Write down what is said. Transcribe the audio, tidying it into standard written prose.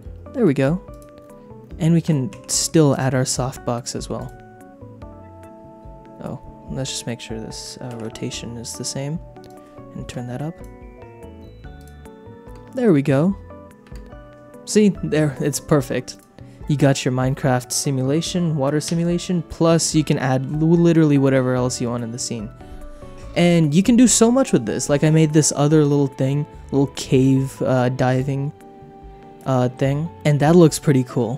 There we go. And we can still add our softbox as well. Oh, let's just make sure this rotation is the same and turn that up. There we go. See, there, it's perfect. You got your Minecraft simulation, water simulation, plus you can add literally whatever else you want in the scene. And you can do so much with this. Like I made this other little thing, little cave diving thing, and that looks pretty cool.